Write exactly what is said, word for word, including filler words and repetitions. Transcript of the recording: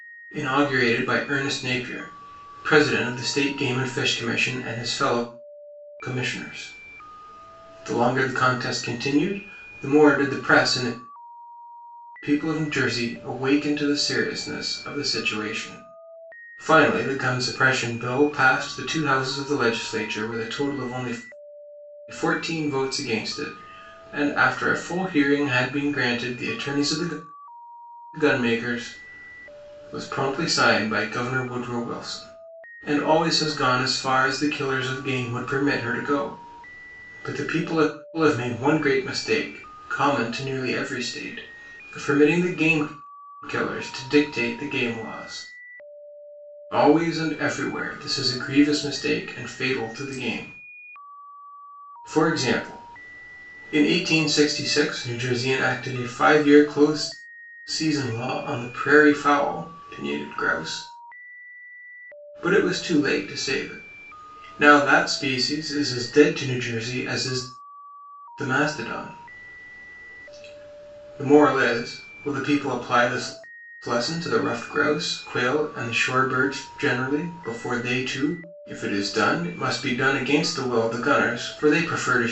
inaugurated by Ernest Napier, President of the State Game and Fish Commission, and his fellow commissioners. The longer the contest continued, the more did the press and the people of New Jersey awaken to the seriousness of the situation. Finally, the gun suppression bill passed the two houses of the legislature with a total of only fourteen votes against it, and after a full hearing had been granted, the attorneys of the gunmakers was promptly signed by Governor Woodrow Wilson, and always has gone as far as the killers of game would permit her to go. But the people have made one great mistake, common to nearly every state, of permitting the game killers to dictate the game laws. Always and everywhere, this is a grievous mistake and fatal to the game. For example, in eighteen sixty-six, New Jersey enacted a five-year closed-season law on the prairie fowl, pinnated grouse, but it was too late to save it. Now that species is as dead to New Jersey as is the mastodon. The moral is, will the people apply this lesson to the ruffed grouse, quail, and the shore birds generally, before they too, if it is done, it must be done against the will of the gunners, for they prefer to